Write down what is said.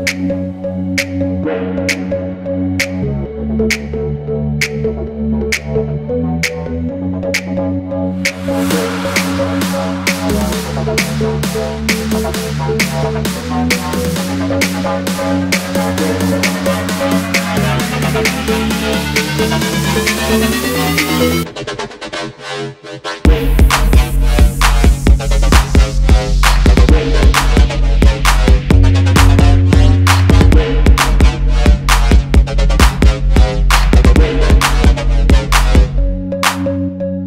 (no speech)